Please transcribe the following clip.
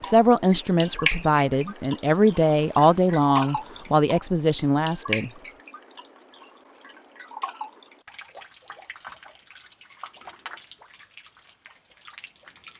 Several instruments were provided, and every day, all day long, while the exposition lasted.